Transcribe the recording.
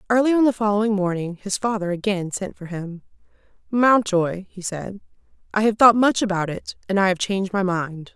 Early on the following morning, his father again sent for him. "Mountjoy," he said, "I have thought much about it, and I have changed my mind."